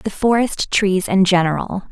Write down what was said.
the forest trees in general.